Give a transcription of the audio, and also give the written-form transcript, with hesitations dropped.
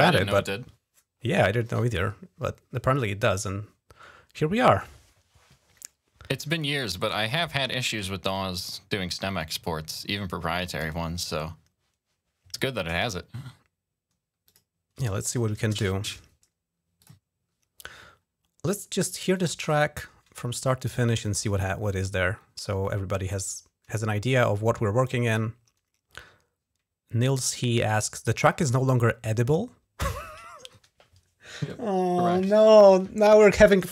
I didn't know it did. Yeah, I didn't know either, but apparently it does, and here we are. It's been years, but I have had issues with DAWs doing stem exports, even proprietary ones, so it's good that it has it. Yeah, let's see what we can do. Let's just hear this track from start to finish and see what is there, so everybody has an idea of what we're working in. Nils, he asks, the track is no longer edible? Yep, oh correct. No, now we're having